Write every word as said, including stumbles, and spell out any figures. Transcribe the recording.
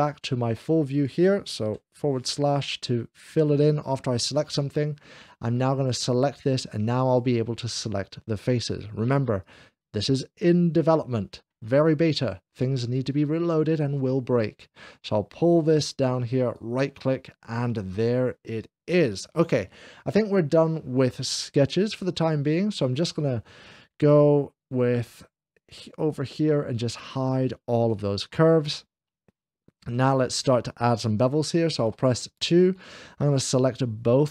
back to my full view here. So forward slash to fill it in after I select something. I'm now going to select this, and now I'll be able to select the faces. Remember, this is in development, very beta. Things need to be reloaded and will break. So I'll pull this down here, right click, and there it is. Okay, I think we're done with sketches for the time being. So I'm just going to go with over here and just hide all of those curves. Now let's start to add some bevels here. So I'll press two. I'm going to select both